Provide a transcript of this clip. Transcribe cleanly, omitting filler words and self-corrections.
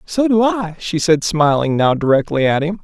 "So do I," she said, smiling now directly at him.